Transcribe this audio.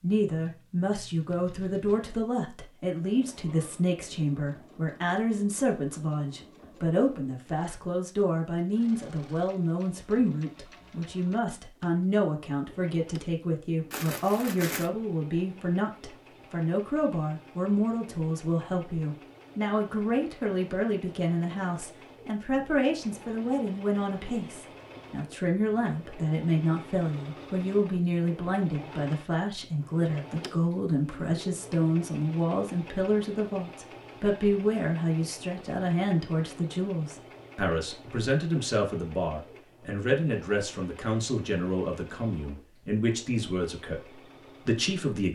Neither must you go through the door to the left. It leads to the snake's chamber, where adders and serpents lodge. But open the fast-closed door by means of the well-known spring root, which you must on no account forget to take with you, or all your trouble will be for naught, for no crowbar or mortal tools will help you. Now a great hurly-burly began in the house, and preparations for the wedding went on apace. Now trim your lamp that it may not fail you, for you will be nearly blinded by the flash and glitter, the gold and precious stones on the walls and pillars of the vault. But beware how you stretch out a hand towards the jewels. Paris presented himself at the bar and read an address from the Council General of the Commune, in which these words occur. The chief of the